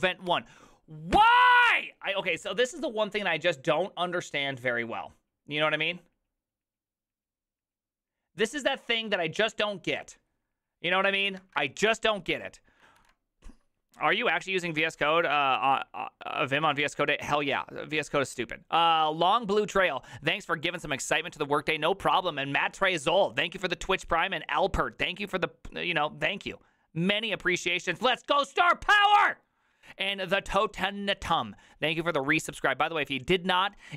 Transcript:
Vent 1. Why? Okay, so this is the one thing I just don't understand very well. You know what I mean? This is that thing that I just don't get. You know what I mean? I just don't get it. Are you actually using VS Code, Vim on VS Code? Hell yeah. VS Code is stupid. Long Blue Trail, thanks for giving some excitement to the workday. No problem. And Matt Trezol, thank you for the Twitch Prime. And Alpert, thank you for the, thank you. Many appreciations. Let's go Star Power! And the Totanatum, thank you for the resubscribe. By the way, if you did not